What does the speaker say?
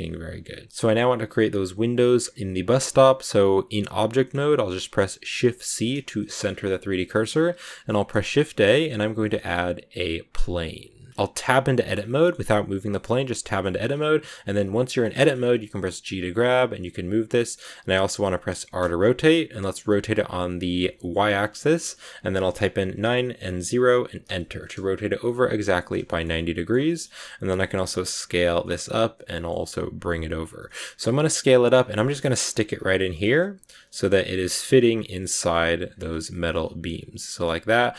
being very good. So I now want to create those windows in the bus stop. So in object mode, I'll just press Shift C to center the 3D cursor, and I'll press Shift A, and I'm going to add a plane. I'll tab into edit mode without moving the plane, just tab into edit mode. And then once you're in edit mode, you can press G to grab and you can move this. And I also want to press R to rotate, and let's rotate it on the Y axis. And then I'll type in 9 and 0 and enter to rotate it over exactly by 90 degrees. And then I can also scale this up and I'll also bring it over. So I'm going to scale it up and I'm just going to stick it right in here so that it is fitting inside those metal beams. So like that,